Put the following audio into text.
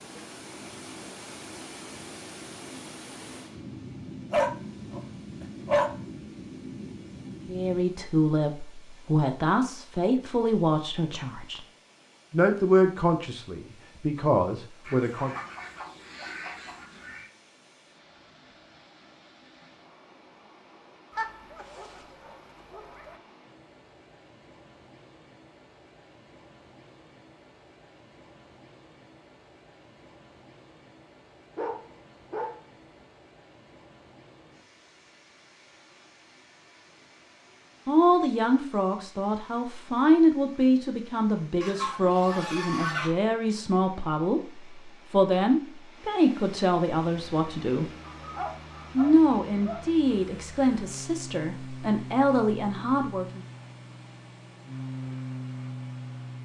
Fairy Tulip, who had thus faithfully watched her charge. Note the word consciously, because whether All the young frogs thought how fine it would be to become the biggest frog of even a very small puddle, for then they could tell the others what to do. No, indeed, exclaimed his sister, an elderly and hard-working